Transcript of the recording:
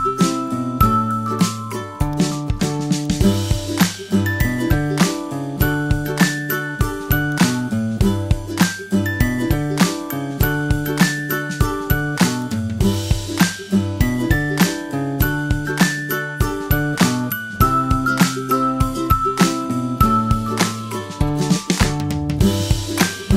(no speech)